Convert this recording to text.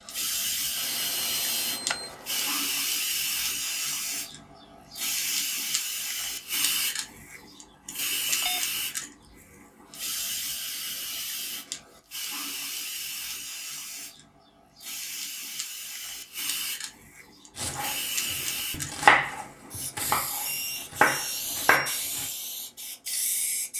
(no speech)